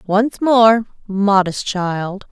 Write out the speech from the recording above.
Once more, modest child,